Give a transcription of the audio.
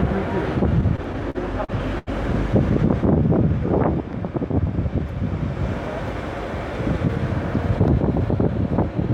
(no speech)